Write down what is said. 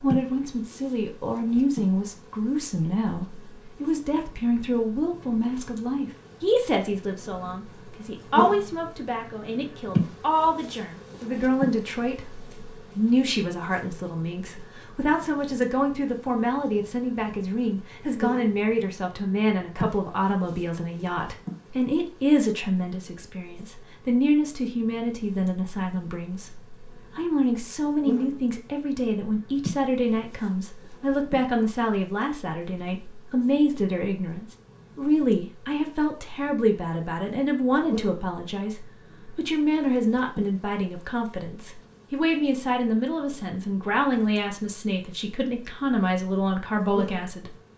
What had once been silly or amusing was gruesome now. It was death peering through a willful mask of life. He says he's lived so long because he always smoked tobacco and it killed all the germs. The girl in Detroit knew she was a heartless little minx. Without so much as going through the formality of sending back his ring, has gone and married herself to a man and a couple of automobiles and a yacht. And it is a tremendous experience, the nearness to humanity that an asylum brings. I am learning so many new things every day that when each Saturday night comes, I look back on the Sally of last Saturday night, amazed at her ignorance. Really, I have felt terribly bad about it and have wanted to apologize, but your manner has not been inviting of confidence. He waved me aside in the middle of a sentence and growlingly asked Miss Snaith if she couldn't economize a little on carbolic acid.